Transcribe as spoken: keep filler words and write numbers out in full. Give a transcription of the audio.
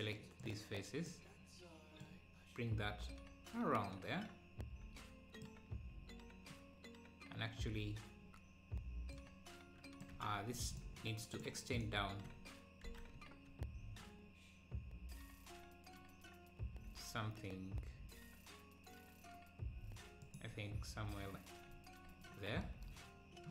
select these faces, bring that around there, and actually uh, this needs to extend down something, I think somewhere like there.